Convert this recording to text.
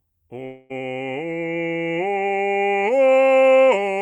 (no speech)